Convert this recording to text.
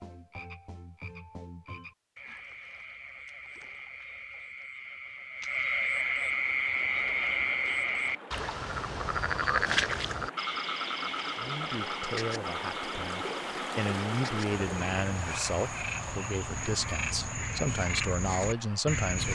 Tail of a hat and inebriated man and herself will go for discounts, sometimes to our knowledge and sometimes